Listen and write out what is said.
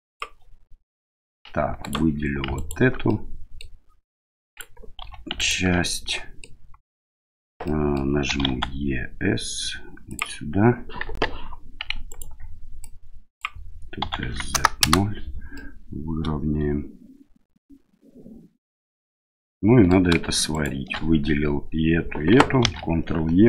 Так, выделю вот эту часть. Нажму ES вот сюда. Тут SZ0 выровняем. Ну и надо это сварить. Выделил и эту, Ctrl-E.